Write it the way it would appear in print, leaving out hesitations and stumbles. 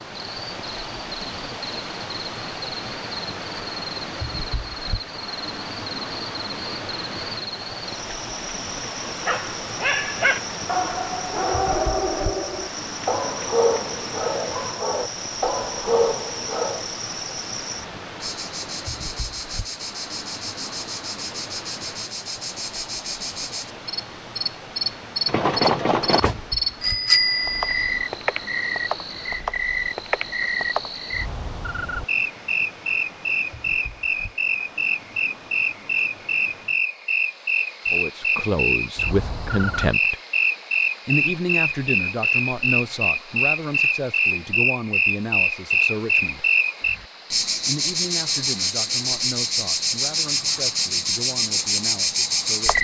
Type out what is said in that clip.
Poets closed with contempt. In the evening after dinner, Dr. Martineau sought, rather unsuccessfully, to go on with the analysis of Sir Richmond. In the evening after dinner, Dr. Martineau sought, rather unsuccessfully, to go on with the analysis of Sir Richmond.